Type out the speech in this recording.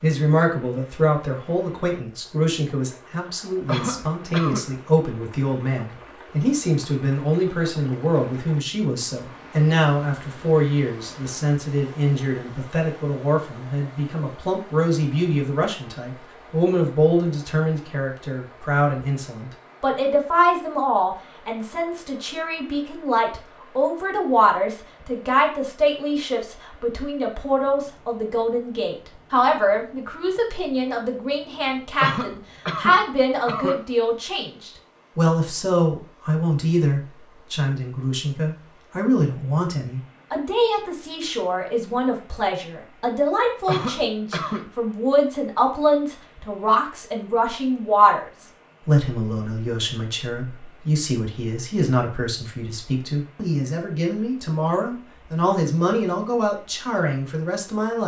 It is remarkable that throughout their whole acquaintance Grushenka was absolutely and spontaneously open with the old man, and he seems to have been the only person in the world with whom she was so. And now, after 4 years, the sensitive, injured, and pathetic little orphan had become a plump, rosy beauty of the Russian type, a woman of bold and determined character, proud and insolent. But it defies them all, and sends the cheery beacon light over the waters to guide the stately ships between the portals of the Golden Gate. However, the crew's opinion of the green-haired captain had been a good deal changed. "Well, if so, I won't either," chimed in Grushenka. "I really don't want any." A day at the seashore is one of pleasure, a delightful change from woods and uplands to rocks and rushing waters. "Let him alone, Alyosha, my cherub. You see what he is. He is not a person for you to speak to. He has ever given me tomorrow and all his money, and I'll go out charing for the rest of my life.